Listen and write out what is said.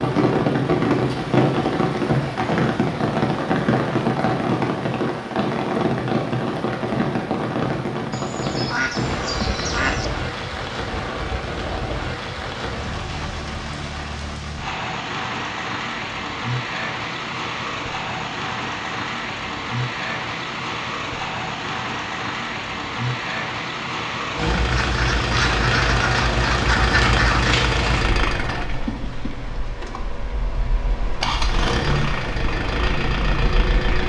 (no speech)